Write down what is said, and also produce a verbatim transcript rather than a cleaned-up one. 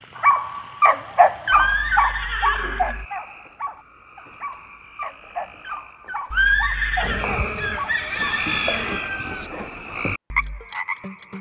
(no speech)